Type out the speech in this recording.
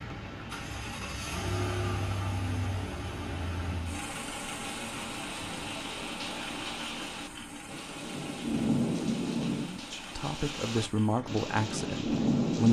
Topic of this remarkable accident. When